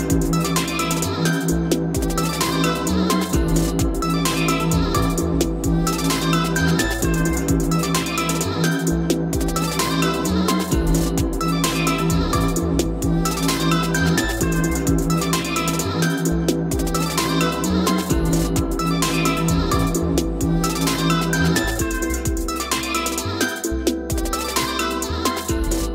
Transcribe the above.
(no speech)